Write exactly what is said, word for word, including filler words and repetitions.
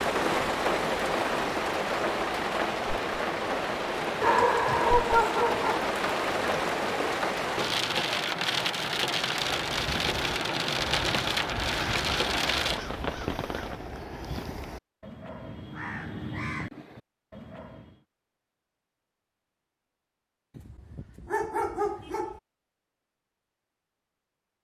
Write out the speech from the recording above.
(no speech)